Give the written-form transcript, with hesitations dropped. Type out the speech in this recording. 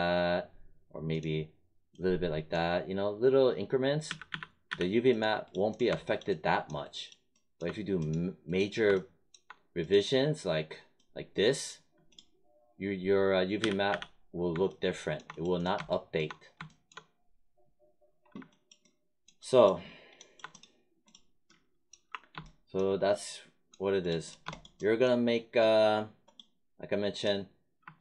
that, or maybe a little bit like that, you know, little increments, the UV map won't be affected that much. But if you do major revisions like this, your UV map will look different. It will not update. So that's what it is. You're gonna make, like I mentioned,